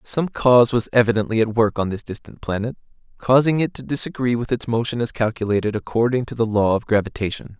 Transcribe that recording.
Some cause was evidently at work on this distant planet, causing it to disagree with its motion as calculated according to the law of gravitation.